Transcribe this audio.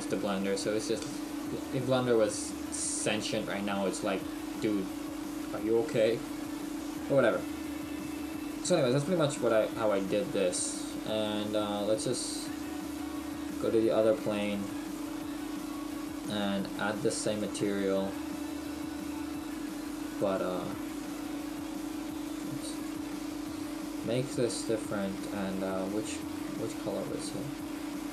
the blender. So it's just, if Blender was sentient right now, it's like, dude, are you okay? Or whatever. So anyways, that's pretty much how I did this. And let's just go to the other plane and add the same material, but let's make this different. And which color is it?